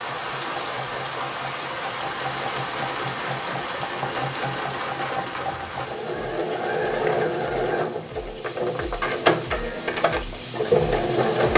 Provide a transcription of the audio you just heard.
(no speech)